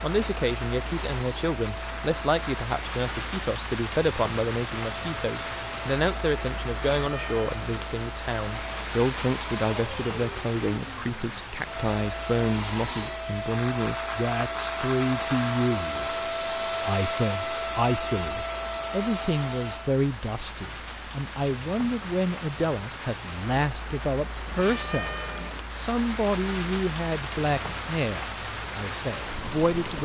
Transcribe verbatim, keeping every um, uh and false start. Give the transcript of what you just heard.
On this occasion, Yakita and her children, less likely perhaps than Akitos to be fed upon by the native mosquitoes, had announced their intention of going on ashore and visiting the town. The old trunks were divested of their clothing of creepers, cacti, ferns, mosses, and bromeliads. That's three to you, I said, icily. Everything was very dusty, and I wondered when Adela had last developed herself. Somebody who had black hair, I said, avoided the